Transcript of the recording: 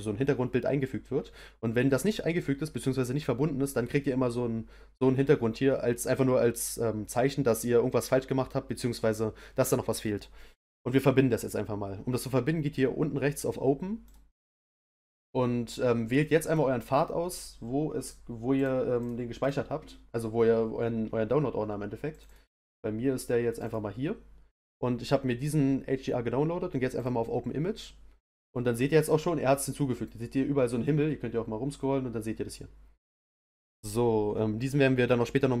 so ein Hintergrundbild eingefügt wird. Und wenn das nicht eingefügt ist, beziehungsweise nicht verbunden ist, dann kriegt ihr immer so einen Hintergrund hier, einfach nur als Zeichen, dass ihr irgendwas falsch gemacht habt, beziehungsweise dass da noch was fehlt. Und wir verbinden das jetzt einfach mal. Um das zu verbinden, geht ihr unten rechts auf Open und wählt jetzt einmal euren Pfad aus, wo ihr den gespeichert habt. Also wo ihr euren Download-Ordner im Endeffekt. Bei mir ist der jetzt einfach mal hier. Und ich habe mir diesen HDR gedownloadet und gehe jetzt einfach mal auf Open Image. Und dann seht ihr jetzt auch schon, er hat es hinzugefügt. Dann seht ihr überall so einen Himmel, ihr könnt ja auch mal rumscrollen und dann seht ihr das hier. So, diesen werden wir dann auch später nochmal